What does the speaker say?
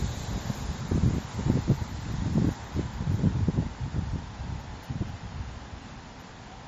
(no speech)